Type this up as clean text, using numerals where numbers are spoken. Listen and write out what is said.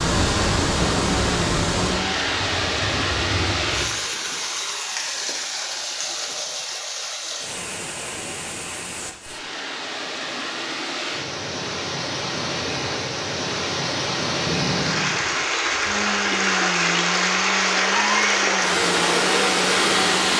(no speech)